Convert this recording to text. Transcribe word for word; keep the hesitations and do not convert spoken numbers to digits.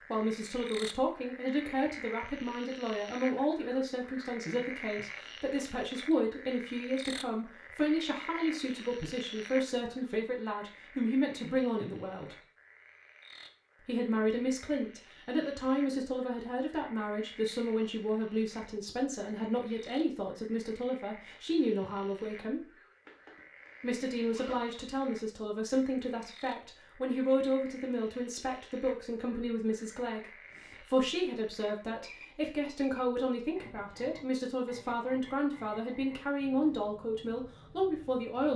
While Missus Tulliver was talking, it had occurred to the rapid-minded lawyer, among all the other circumstances of the case, that this purchase would, in a few years to come, furnish a highly suitable position for a certain favourite lad whom he meant to bring on in the world. He had married a Miss Clint, and at the time Missus Tulliver had heard of that marriage, the summer when she wore her blue satin spencer and had not yet any thoughts of Mister Tulliver, she knew no harm of Wakem. Mister Dean was obliged to tell Missus Tulliver something to that effect when he rode over to the mill to inspect the books in company with Missus Glegg, for she had observed that, if Guest and Co would only think about it, Mister Tulliver's father and grandfather had been carrying on Dorlcote Mill long before the oil